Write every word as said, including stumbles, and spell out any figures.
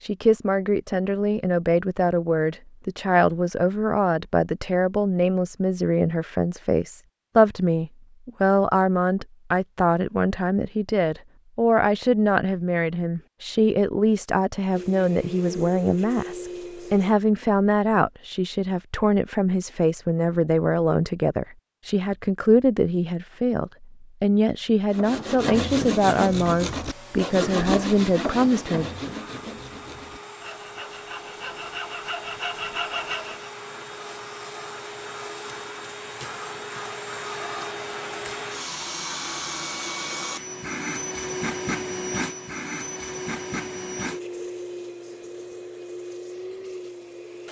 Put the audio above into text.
She kissed Marguerite tenderly and obeyed without a word. The child was overawed by the terrible, nameless misery in her friend's face. "Loved me? Well, Armand, I thought at one time that he did, or I should not have married him. She at least ought to have known that he was wearing a mask, and having found that out, she should have torn it from his face whenever they were alone together. She had concluded that he had failed, and yet she had not felt anxious about Armand because her husband had promised her